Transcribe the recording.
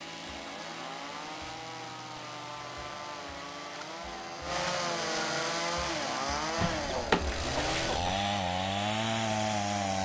(no speech)